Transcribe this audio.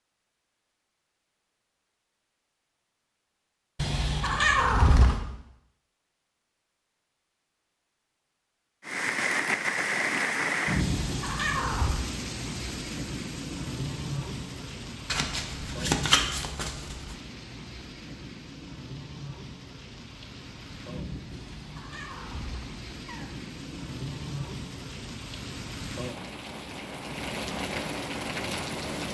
Oh.